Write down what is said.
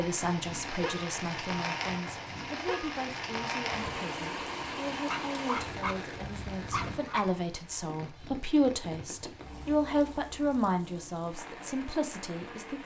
This unjust prejudice, my female friends, it will be both easy and pleasant, for you have only to follow the instincts of an elevated soul, a pure taste. You will have but to remind yourselves that simplicity is the